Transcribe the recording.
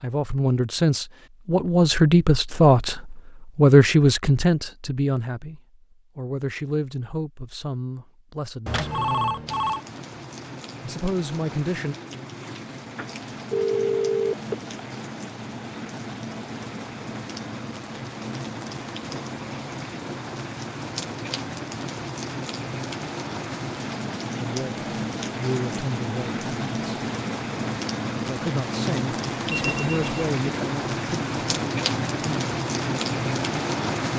I've often wondered since, what was her deepest thought, whether she was content to be unhappy, or whether she lived in hope of some blessedness beyond. I suppose my condition... I could not sing. This was the nearest way you could